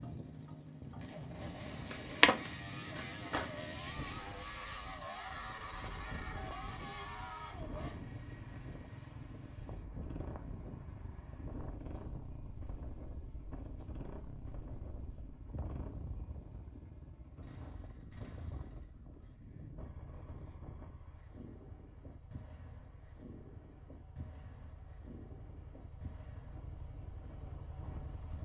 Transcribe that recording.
(no speech)